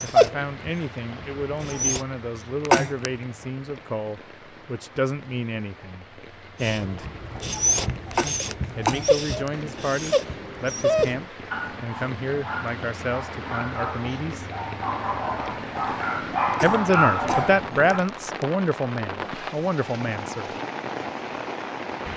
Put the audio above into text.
If I found anything, it would only be one of those little aggravating seams of coal, which doesn't mean anything. And had Miko rejoined his party, left his camp, and come here like ourselves to find Archimedes? Heavens and earth, but that Brabant's a wonderful man, sir.